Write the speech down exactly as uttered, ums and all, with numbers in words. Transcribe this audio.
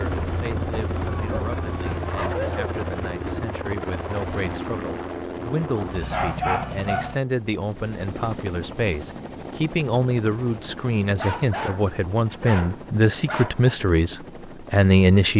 Faith lived uninterruptedly after the ninth century with no great struggle, dwindled this feature and extended the open and popular space, keeping only the rude screen as a hint of what had once been the secret mysteries and the initiation.